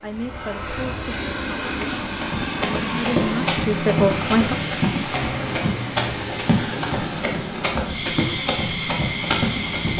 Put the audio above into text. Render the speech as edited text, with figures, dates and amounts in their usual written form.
I make but a full figure composition, but it is much too fickle, quite